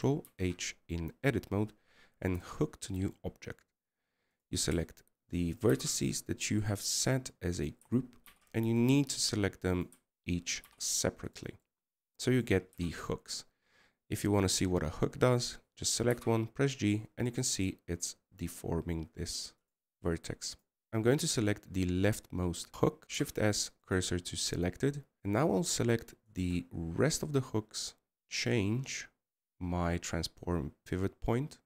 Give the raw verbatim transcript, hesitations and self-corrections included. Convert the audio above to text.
Control H in edit mode and hook to new object. You select the vertices that you have set as a group, and you need to select them each separately. So you get the hooks. If you want to see what a hook does, just select one, press G, and you can see it's deforming this vertex. I'm going to select the leftmost hook, Shift S, cursor to selected. And now I'll select the rest of the hooks, change my transform pivot point